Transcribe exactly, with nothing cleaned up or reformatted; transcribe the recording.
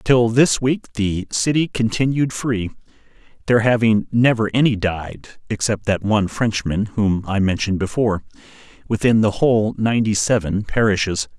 Till this week, the city continued free, there having never any died, except that one Frenchman whom I mentioned before, within the whole ninety-seven parishes.